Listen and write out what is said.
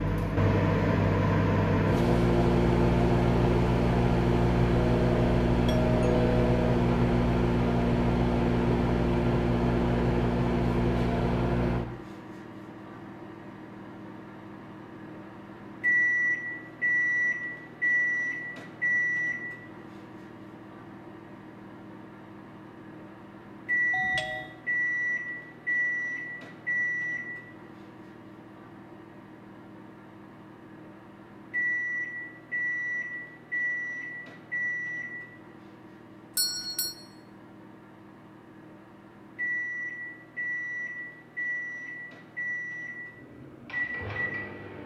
(no speech)